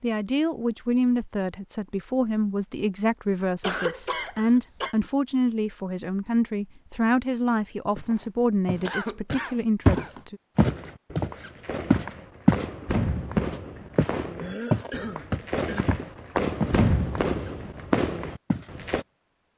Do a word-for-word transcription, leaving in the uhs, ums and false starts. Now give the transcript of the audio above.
The ideal which William the Third had set before him was the exact reverse of this, and, unfortunately for his own country, throughout his life he often subordinated its particular interests to